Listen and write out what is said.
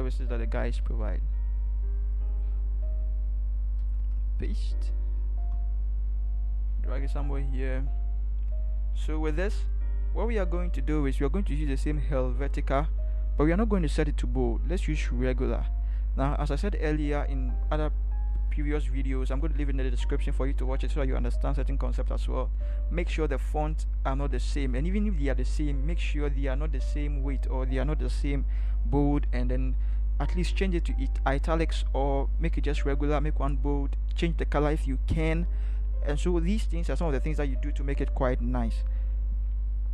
services that the guys provide. Paste, drag it somewhere here. So with this, what we are going to do is we are going to use the same Helvetica, but we are not going to set it to bold. Let's use regular. Now, as I said earlier in other previous videos, I'm going to leave it in the description for you to watch it so that you understand certain concepts as well. Make sure the fonts are not the same, and even if they are the same, make sure they are not the same weight or they are not the same bold, and then at least change it to italics or make it just regular, make one bold, change the color if you can. And so these things are some of the things that you do to make it quite nice.